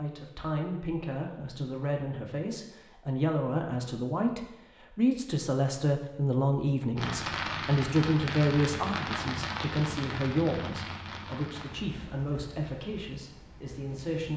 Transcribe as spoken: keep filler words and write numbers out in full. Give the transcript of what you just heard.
of time, pinker as to the red in her face, and yellower as to the white, reads to Celesta in the long evenings, and is driven to various artifices to conceal her yawns, of which the chief and most efficacious is the insertion